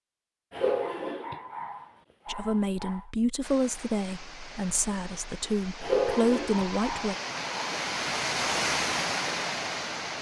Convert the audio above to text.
Of a maiden beautiful as the day and sad as the tomb, clothed in a white robe.